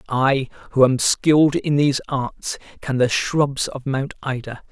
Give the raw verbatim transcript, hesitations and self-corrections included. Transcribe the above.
I, who am skilled in these arts, can the shrubs of Mount Ida